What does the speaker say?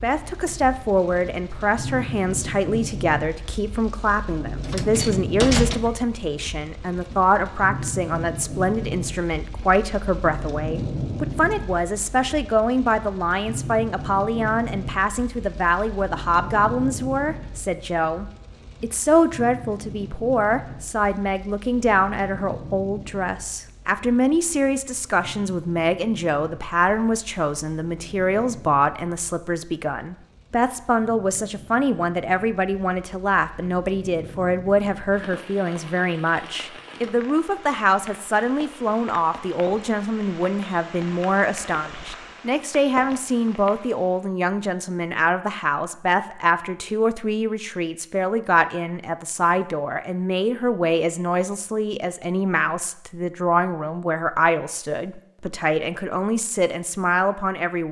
Beth took a step forward and pressed her hands tightly together to keep from clapping them, for this was an irresistible temptation, and the thought of practicing on that splendid instrument quite took her breath away. What fun it was, especially going by the lions fighting Apollyon and passing through the valley where the hobgoblins were, said Jo. It's so dreadful to be poor, sighed Meg, looking down at her old dress. After many serious discussions with Meg and Jo, the pattern was chosen, the materials bought, and the slippers begun. Beth's bundle was such a funny one that everybody wanted to laugh, but nobody did, for it would have hurt her feelings very much. If the roof of the house had suddenly flown off, the old gentleman wouldn't have been more astonished. Next day, having seen both the old and young gentlemen out of the house, Beth, after 2 or 3 retreats, fairly got in at the side door and made her way as noiselessly as any mouse to the drawing room where her idol stood, petite, and could only sit and smile upon everyone